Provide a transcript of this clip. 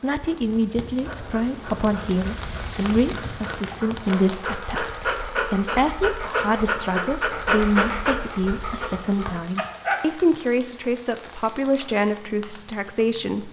Lati immediately sprang upon him, Henry assisting in the attack, and after a hard struggle, they mastered him a second time. It seems curious to trace up the popular stand of truth to taxation.